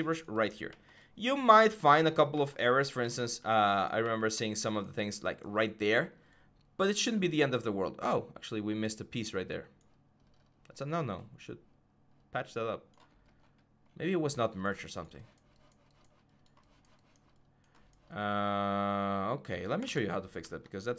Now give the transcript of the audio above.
brush right here. You might find a couple of errors. For instance, I remember seeing some of the things like right there, but it shouldn't be the end of the world. Oh, actually, we missed a piece right there. That's a no-no. We should patch that up. Maybe it was not merged or something. Okay, let me show you how to fix that, because that